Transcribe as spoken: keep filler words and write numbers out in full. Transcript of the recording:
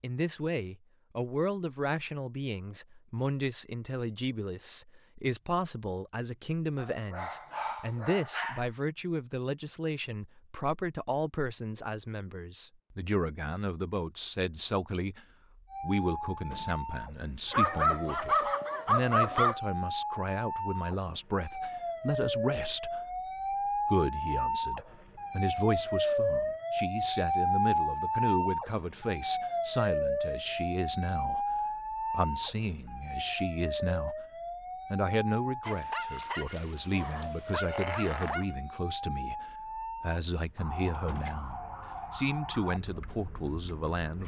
In this way, a world of rational beings, mundus intelligibilis, is possible as a kingdom of ends, and this by virtue of the legislation proper to all persons as members. The juragan of the boat said sulkily, "We will cook in the sampan and sleep on the water." And then I felt I must cry out with my last breath, "Let us rest." "Good," he answered, and his voice was firm. She sat in the middle of the canoe with covered face, silent as she is now, unseeing as she is now, and I had no regret at what I was leaving because I could hear her breathing close to me, as I can hear her now, seemed to enter the portals of a land